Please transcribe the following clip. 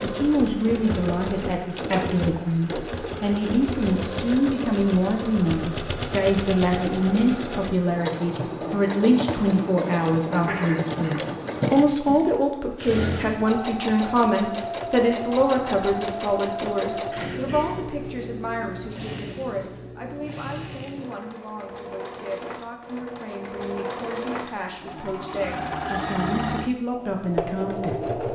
He was really delighted at his appointment, and the incident soon becoming widely known gave the latter immense popularity for at least 24 hours after it occurred. Almost all the old bookcases had one feature in common, that is the lower cupboard with solid doors. With all the pictures admirers who stood before it, I believe I was the only one who longed for the stock and refrain bringing a quantity of cash with poached egg, just to keep locked up in a casket.